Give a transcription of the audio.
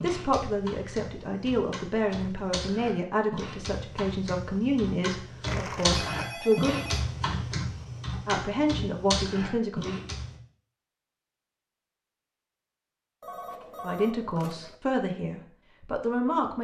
This popularly accepted ideal of the bearing and power of a male adequate to such occasions of communion is, of course, to a good apprehension of what is intrinsically intercourse further here, but the remark may